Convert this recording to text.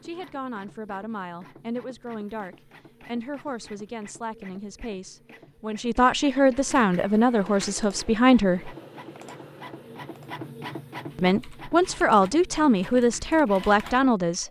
She had gone on for about a mile, and it was growing dark, and her horse was again slackening his pace, when she thought she heard the sound of another horse's hoofs behind her. Once for all, do tell me who this terrible Black Donald is.